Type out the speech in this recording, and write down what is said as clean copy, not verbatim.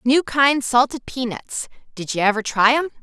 New Kind salted peanuts. Did you ever try them?